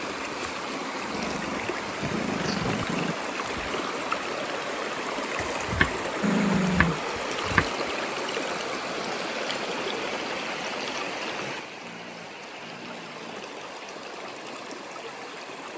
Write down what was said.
(no speech)